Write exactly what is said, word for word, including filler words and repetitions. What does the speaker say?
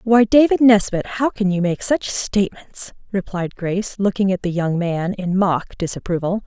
"Why, David Nesbitt, how can you make such statements?" replied Grace, looking at the young man in mock disapproval.